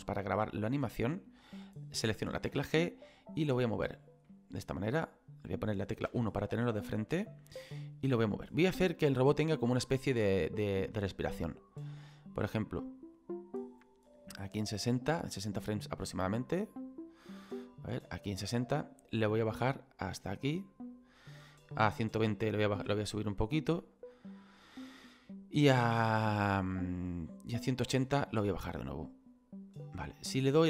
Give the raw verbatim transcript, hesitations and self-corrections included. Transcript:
Para grabar la animación, selecciono la tecla G y lo voy a mover de esta manera. Voy a poner la tecla uno para tenerlo de frente y lo voy a mover. Voy a hacer que el robot tenga como una especie de, de, de respiración. Por ejemplo, aquí en sesenta, en sesenta frames aproximadamente. A ver, aquí en sesenta le voy a bajar hasta aquí. A ciento veinte lo voy a, bajar, lo voy a subir un poquito. Y a, y a ciento ochenta lo voy a bajar de nuevo. Vale, si le doy